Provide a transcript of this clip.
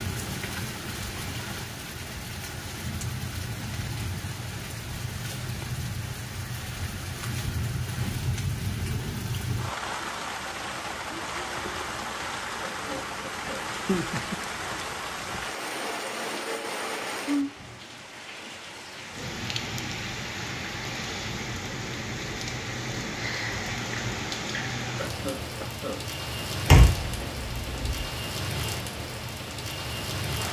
(no speech)